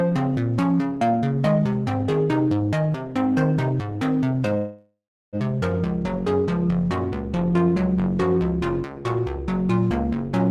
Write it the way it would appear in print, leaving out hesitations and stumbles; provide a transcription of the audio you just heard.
(no speech)